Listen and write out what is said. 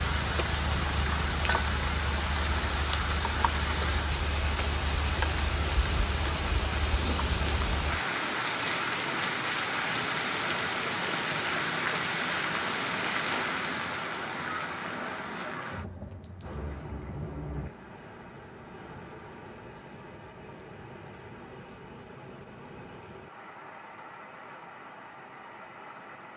(no speech)